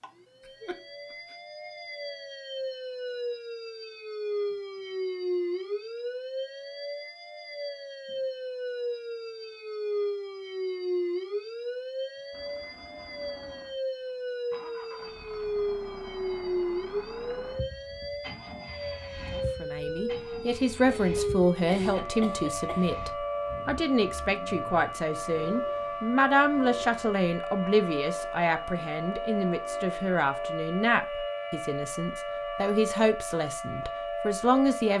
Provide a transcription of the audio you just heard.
From Amy, yet his reverence for her helped him to submit. I didn't expect you quite so soon. Madame la Chatelaine oblivious, I apprehend, in the midst of her afternoon nap. His innocence, though his hopes lessened, for as long as the